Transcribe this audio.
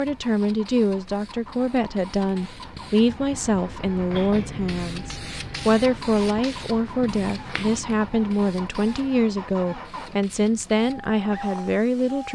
determined to do as Dr. Courbet had done, leave myself in the Lord's hands. Whether for life or for death, this happened more than 20 years ago, and since then I have had very little